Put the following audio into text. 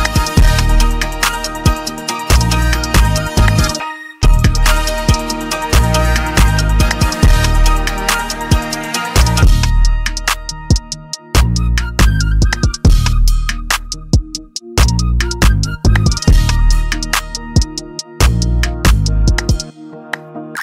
(no speech)